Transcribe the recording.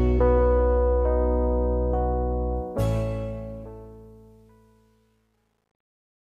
(no speech)